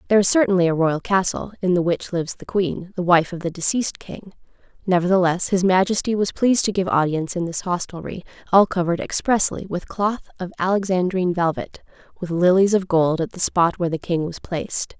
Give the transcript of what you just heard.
There is certainly a royal castle, in the which lives the queen, the wife of the deceased king. Nevertheless, His Majesty was pleased to give audience in this hostelry, all covered expressly with cloth of Alexandrine velvet, with lilies of gold at the spot where the king was placed.